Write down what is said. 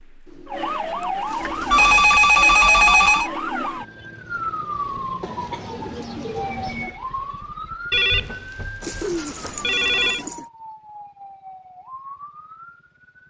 (no speech)